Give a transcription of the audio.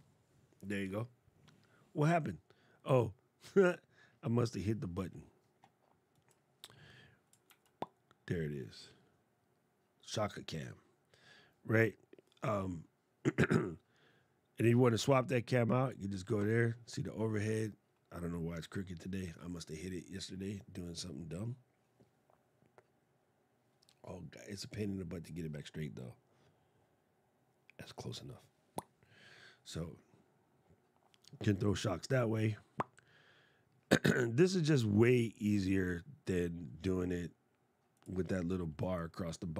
There you go. What happened? Oh, I must have hit the button. There it is. Shaka cam. Right? And if you want to swap that cam out, you just go there, see the overhead. I don't know why it's crooked today. I must have hit it yesterday doing something dumb. Oh, God, it's a pain in the butt to get it back straight, though. That's close enough. So, you can throw shocks that way. This is just way easier than doing it with that little bar across the bottom.